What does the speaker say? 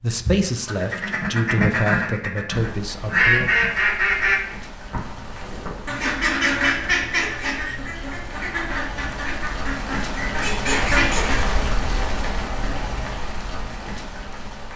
The space is left due to the fact that the metopes are broad.